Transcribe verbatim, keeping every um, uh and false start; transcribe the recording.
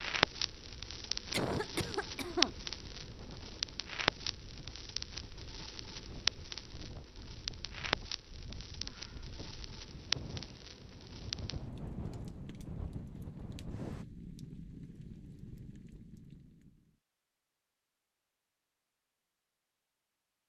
(no speech)